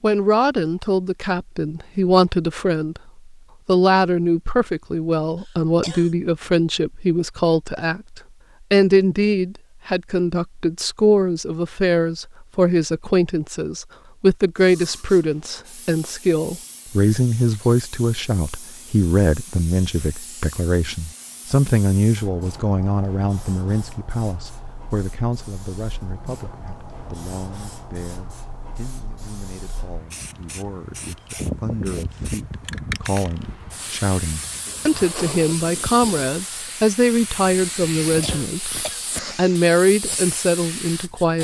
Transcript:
When Rawdon told the captain he wanted a friend, the latter knew perfectly well on what duty of friendship he was called to act, and indeed had conducted scores of affairs for his acquaintances with the greatest prudence and skill. Raising his voice to a shout, he read the Menshevik Declaration. Something unusual was going on around the Mariinsky Palace, where the Council of the Russian Republic met. The long, bare, illuminated hall roared with the thunder of feet, calling, shouting. Presented to him by comrades as they retired from the regiment and married and settled into quiet